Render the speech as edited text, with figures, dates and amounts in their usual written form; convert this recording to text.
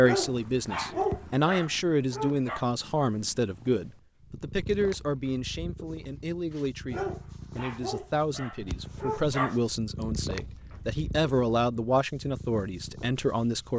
very silly business, and I am sure it is doing the cause harm instead of good. But the picketers are being shamefully and illegally treated, and it is 1,000 pities, for President Wilson's own sake, that he ever allowed the Washington authorities to enter on this course